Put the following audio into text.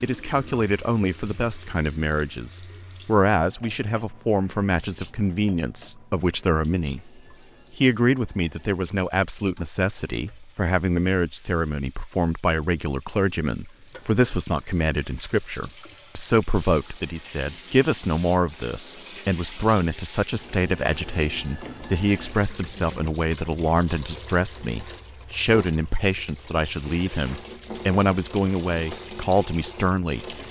It is calculated only for the best kind of marriages, whereas we should have a form for matches of convenience, of which there are many. He agreed with me that there was no absolute necessity for having the marriage ceremony performed by a regular clergyman, for this was not commanded in Scripture. So provoked that he said, "Give us no more of this," and was thrown into such a state of agitation that he expressed himself in a way that alarmed and distressed me, showed an impatience that I should leave him, and when I was going away, called to me sternly,